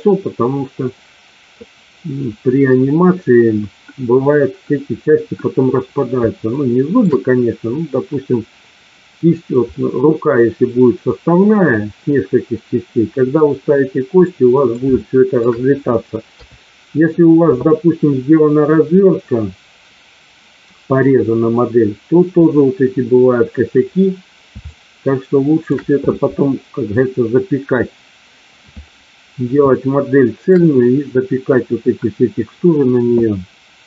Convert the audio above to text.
Ну, потому что при анимации бывает эти части потом распадаются. Ну, не зубы, конечно, ну, допустим, кисть, вот, рука, если будет составная с нескольких частей, когда вы ставите кости, у вас будет все это разлетаться. Если у вас, допустим, сделана развертка, порезана модель, то тоже вот эти бывают косяки. Так что лучше все это потом, как говорится, запекать. Делать модель цельную и запекать вот эти все текстуры на нее.